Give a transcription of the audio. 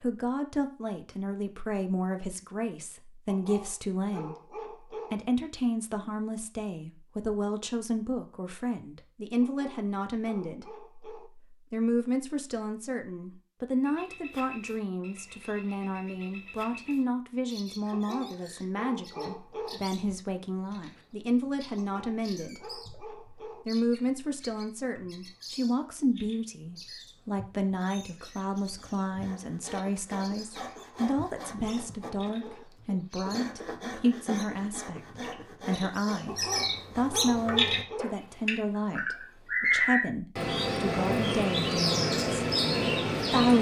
who God doth late and early pray more of his grace than gifts to lend, and entertains the harmless day with a well-chosen book or friend. The invalid had not amended. Their movements were still uncertain, but the night that brought dreams to Ferdinand Armine brought him not visions more marvelous and magical than his waking life. The invalid had not amended. Their movements were still uncertain. She walks in beauty, like the night of cloudless climes and starry skies, and all that's best of dark and bright peeps in her aspect, and her eyes, thus mellowed to that tender light which heaven to God day delights.